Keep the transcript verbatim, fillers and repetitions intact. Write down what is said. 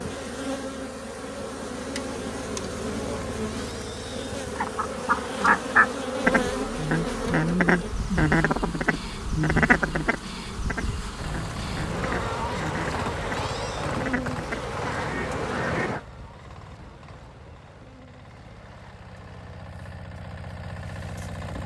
(no speech)